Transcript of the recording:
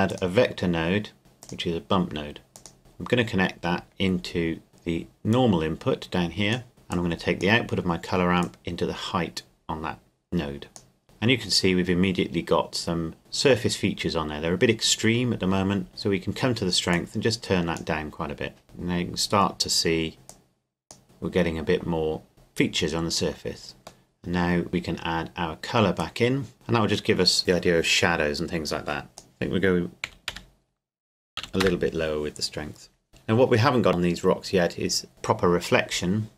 add a vector node, which is a bump node. I'm going to connect that into the normal input down here, and I'm going to take the output of my color amp into the height on that node. And you can see we've immediately got some surface features on there. They're a bit extreme at the moment, so we can come to the strength and just turn that down quite a bit. And now you can start to see we're getting a bit more features on the surface. And now we can add our color back in, and that will just give us the idea of shadows and things like that. I think we'll go a little bit lower with the strength. And what we haven't got on these rocks yet is proper reflection.